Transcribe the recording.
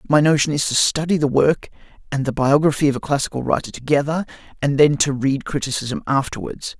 My notion is to study the work and the biography of a classical writer together, and then to read criticism afterwards.